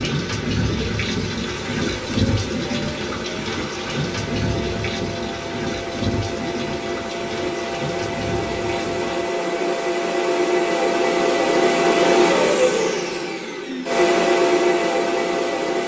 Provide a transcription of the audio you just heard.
(no speech)